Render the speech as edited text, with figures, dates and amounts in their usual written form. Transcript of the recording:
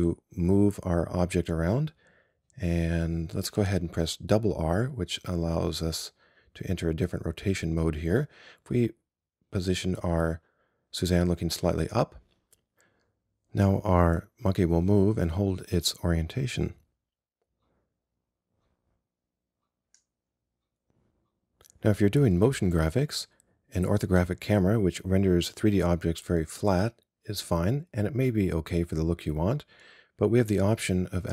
move our object around. And let's go ahead and press double R, which allows us to enter a different rotation mode here. If we position our Suzanne looking slightly up, now our monkey will move and hold its orientation. Now, if you're doing motion graphics, an orthographic camera, which renders 3D objects very flat, is fine, and it may be okay for the look you want, but we have the option of